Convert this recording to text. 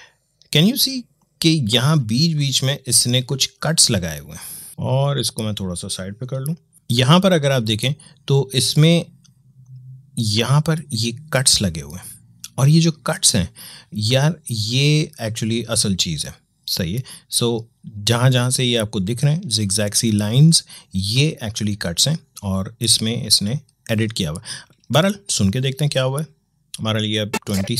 Can you see कि यहाँ बीच बीच में इसने कुछ कट्स लगाए हुए हैं, और इसको मैं थोड़ा सा साइड पे कर लूँ। यहाँ पर अगर आप देखें तो इसमें यहाँ पर ये कट्स लगे हुए हैं, और ये जो कट्स हैं यार ये एक्चुअली असल चीज़ है, सही है। सो जहाँ से ये आपको दिख रहे हैं जिगजैग सी लाइंस, ये एक्चुअली कट्स हैं और इसमें इसने एडिट किया हुआ है। बहरहाल सुन के देखते हैं क्या हुआ है। हमारा लिए अब 20